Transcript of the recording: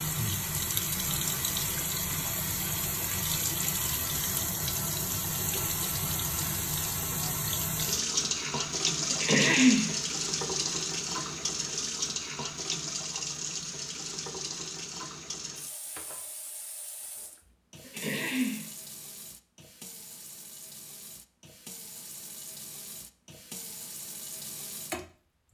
(no speech)